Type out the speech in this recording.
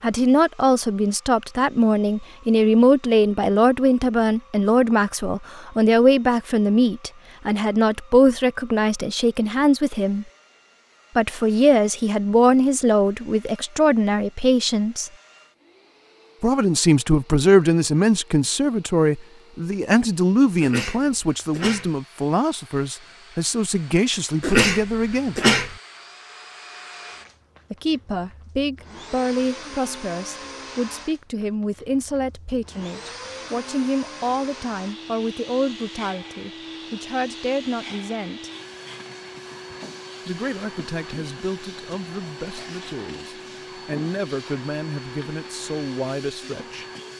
Had he not also been stopped that morning in a remote lane by Lord Winterbourne and Lord Maxwell on their way back from the meet, and had not both recognized and shaken hands with him? But for years he had borne his load with extraordinary patience. Providence seems to have preserved in this immense conservatory the antediluvian plants which the wisdom of philosophers has so sagaciously put together again. The keeper, big, burly, prosperous, would speak to him with insolent patronage, watching him all the time, or with the old brutality, which Herd dared not resent. The great architect has built it of the best materials, and never could man have given it so wide a stretch.